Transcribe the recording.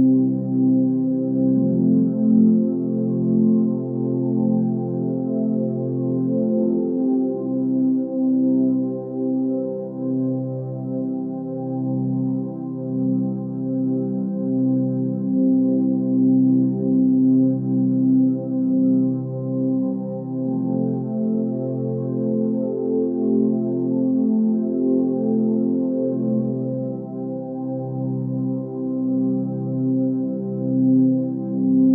(no speech)